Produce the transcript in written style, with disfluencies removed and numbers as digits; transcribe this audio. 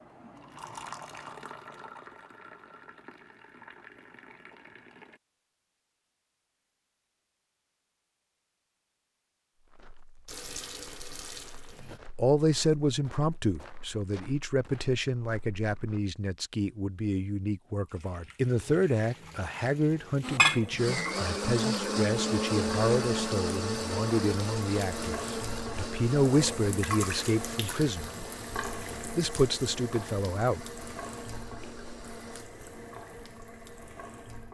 All they said was impromptu, so that each repetition, like a Japanese netsuke, would be a unique work of art. In the third act, a haggard, hunted creature in a peasant's dress which he had borrowed or stolen wandered in among the actors. Peppino whispered that he had escaped from prison. This puts the stupid fellow out.